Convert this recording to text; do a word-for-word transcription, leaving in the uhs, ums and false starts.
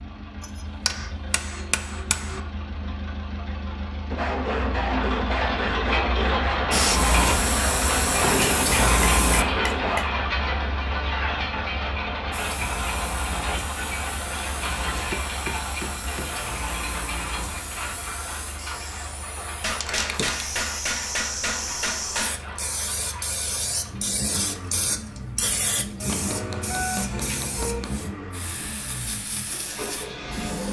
(no speech)